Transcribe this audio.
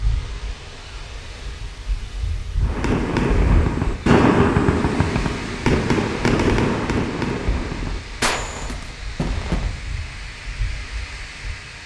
(no speech)